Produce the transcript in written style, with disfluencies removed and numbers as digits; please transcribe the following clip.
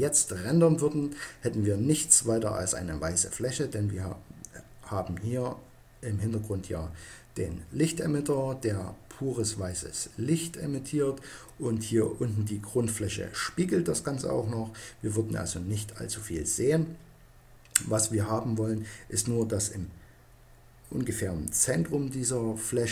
jetzt rendern würden, hätten wir nichts weiter als eine weiße Fläche, denn wir haben hier im Hintergrund ja den Lichtemitter, der pures weißes Licht emittiert, und hier unten die Grundfläche spiegelt das Ganze auch noch. Wir würden also nicht allzu viel sehen. Was wir haben wollen, ist nur, dass ungefähr im Zentrum dieser Fläche